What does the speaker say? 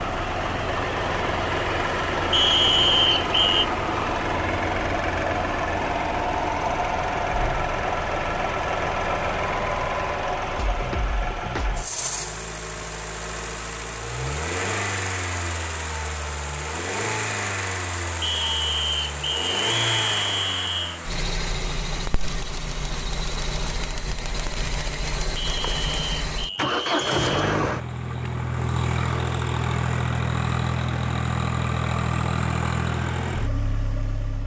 (no speech)